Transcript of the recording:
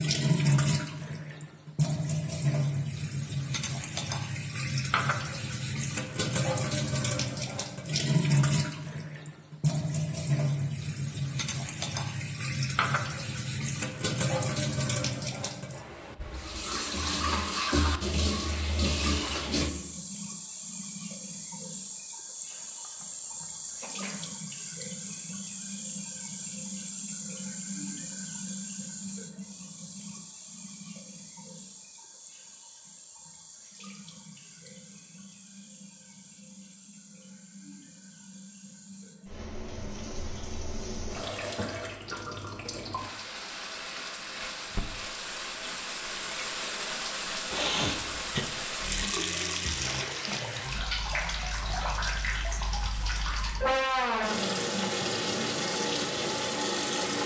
(no speech)